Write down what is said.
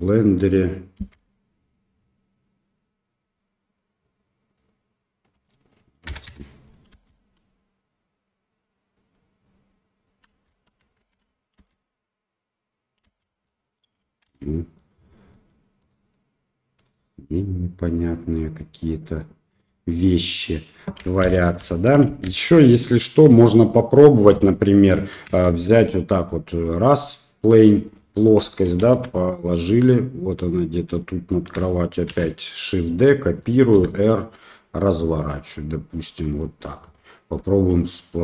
Блендере. Непонятные какие-то вещи творятся, да. Еще, если что, можно попробовать, например, взять вот так вот раз, plane, плоскость, да, положили, вот она где-то тут над кроватью, опять Shift-D, копирую, R, разворачиваю, допустим, вот так. Попробуем